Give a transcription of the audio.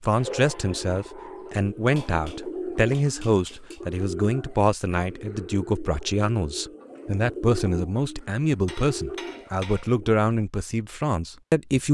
Franz dressed himself and went out, telling his host that he was going to pass the night at the Duke of Bracciano's. And that person is a most amiable person. Albert looked around and perceived Franz. He said, "If you